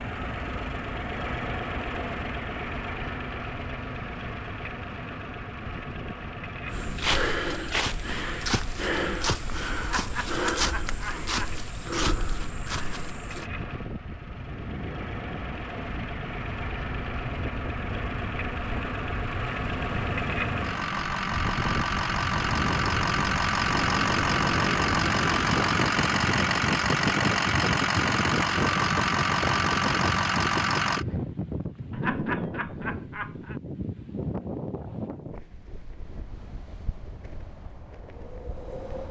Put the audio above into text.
(no speech)